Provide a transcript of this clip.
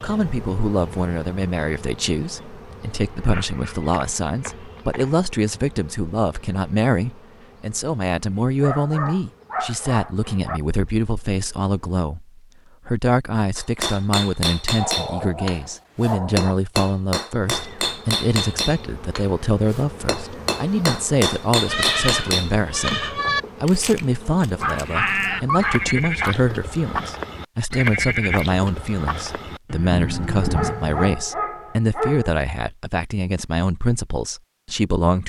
Common people who love one another may marry if they choose, and take the punishing which the law assigns, but illustrious victims who love cannot marry, and so, my Aunt Amor, you have only me." She sat looking at me with her beautiful face all aglow, her dark eyes fixed on mine with an intense and eager gaze. Women generally fall in love first, and it is expected that they will tell their love first. I need not say that all this was excessively embarrassing. I was certainly fond of Layla, and liked her too much to hurt her feelings. I stammered something about my own feelings, the manners and customs of my race, and the fear that I had of acting against my own principles. She belonged